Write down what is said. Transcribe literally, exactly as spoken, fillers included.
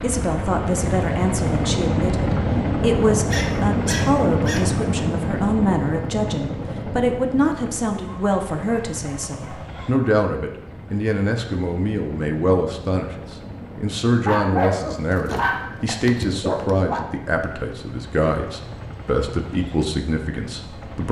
Isabel thought this a better answer than she admitted. It was a tolerable description of her own manner of judging, but it would not have sounded well for her to say so. No doubt of it, and yet an Eskimo meal may well astonish us. In Sir John Ross's narrative, he states his surprise at the appetites of his guides, best of equal significance.